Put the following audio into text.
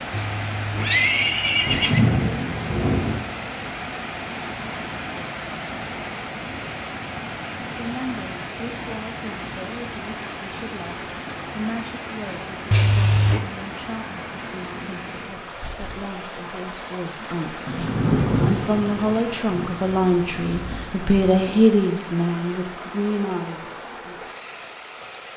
Remember, good quality authorities we should love, a magic word that whispers an enchantment between our people At last a hoarse voice answered him, and from the hollow trunk of a lime tree appeared a hideous man with green eyes